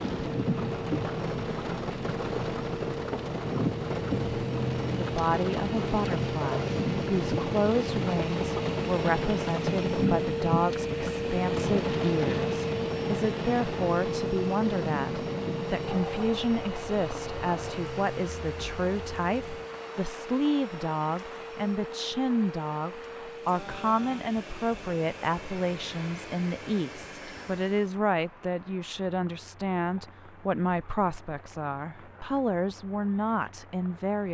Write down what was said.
The body of a butterfly, whose closed wings were represented by the dog's expansive ears. Is it therefore to be wondered at, that confusion exists as to what is the true type? The sleeve dog and the chin dog are common and appropriate appellations in the East. But it is right that you should understand what my prospects are. Colors were not invariable.